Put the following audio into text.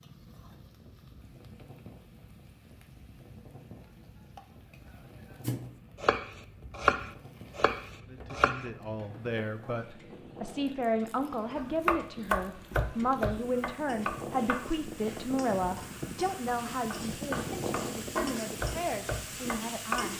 All there, but a seafaring uncle had given it to her mother, who in turn had bequeathed it to Marilla. I don't know how you can pay attention to the sermon or the prayers when you have it on.